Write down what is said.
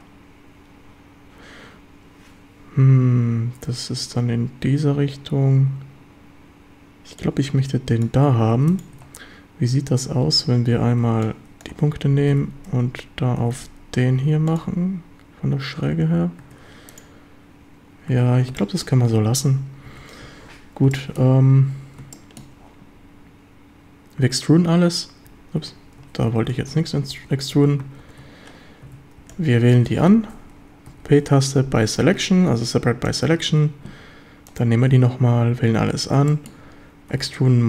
Das ist dann in dieser Richtung. Ich glaube, ich möchte den da haben. Wie sieht das aus, wenn wir einmal die Punkte nehmen und da auf den hier machen, von der Schräge her? Ja, ich glaube, das kann man so lassen. Gut, wir extruden alles. Ups, da wollte ich jetzt nichts extruden. Wir wählen die an. P-Taste by Selection, also Separate by Selection. Dann nehmen wir die nochmal, wählen alles an. Extruden